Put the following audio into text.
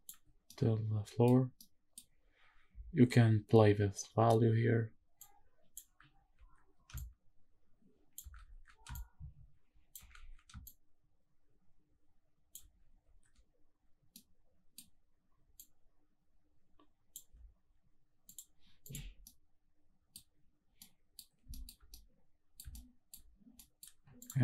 till the floor. You can play with value here.